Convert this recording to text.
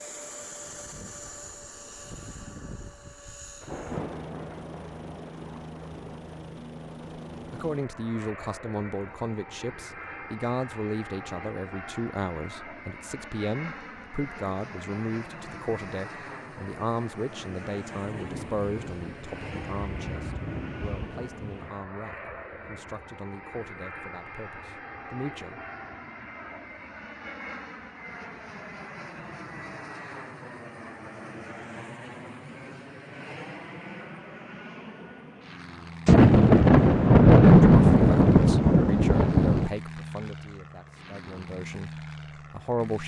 According to the usual custom on board convict ships, the guards relieved each other every 2 hours, and at 6 p.m, the poop guard was removed to the quarter-deck, and the arms which, in the daytime, were disposed on the top of the arm chest, were placed in an arm rack, constructed on the quarter-deck for that purpose. The Mucho, profundity of that stagnant ocean, a horrible